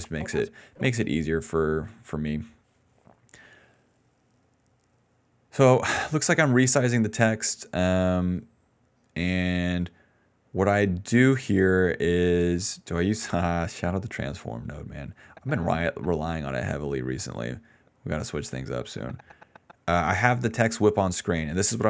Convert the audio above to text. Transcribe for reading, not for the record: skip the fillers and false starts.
makes it easier for me. So looks like I'm resizing the text, and what I do here is, do I use shout out the transform node, man. I've been relying on it heavily recently. We got to switch things up soon. I have the text whip on screen, and this is what